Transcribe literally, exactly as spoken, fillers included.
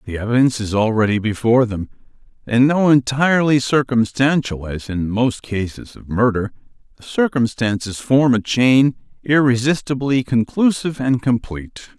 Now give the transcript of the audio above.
The evidence is already before them, and though entirely circumstantial, as in most cases of murder, the circumstances form a chain irresistibly conclusive and complete.